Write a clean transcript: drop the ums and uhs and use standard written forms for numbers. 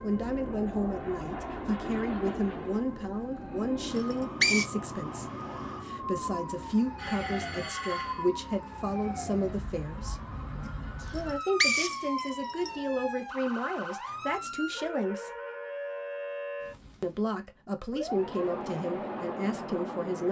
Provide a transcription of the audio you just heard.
When Diamond went home at night, he carried with him 1 pound, 1 shilling, and 6pence, besides a few coppers extra, which had followed some of the fares. "Well, I think the distance is a good deal over 3 miles. That's 2 shillings. In a block, a policeman came up to him and asked him for his